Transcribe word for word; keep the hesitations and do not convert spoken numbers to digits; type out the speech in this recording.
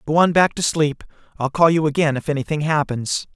Go on back to sleep. I'll call you again if anything happens.